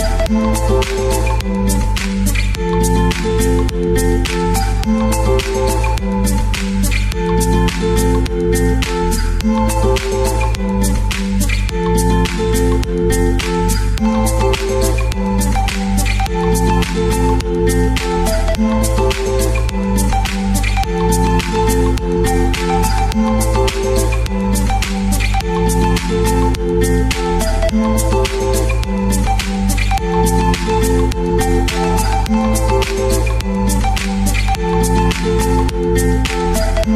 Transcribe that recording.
(no speech)